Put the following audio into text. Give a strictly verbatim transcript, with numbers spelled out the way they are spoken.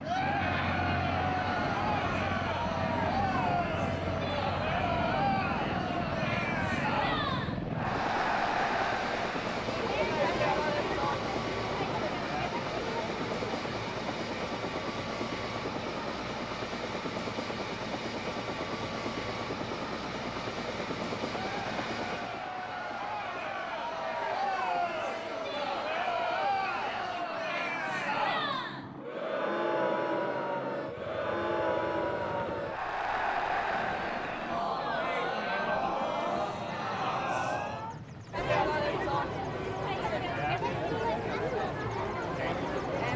(no speech)